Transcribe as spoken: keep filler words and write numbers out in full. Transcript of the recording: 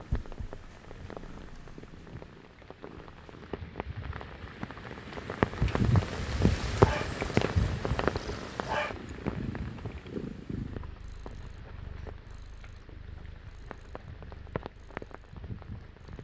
(no speech)